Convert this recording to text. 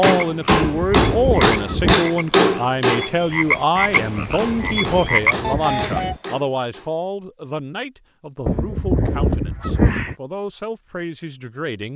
all in a few words or in a single one, I may tell you I am Don Quixote of La Mancha, otherwise called the Knight of the Rueful Countenance. For though self-praise is degrading,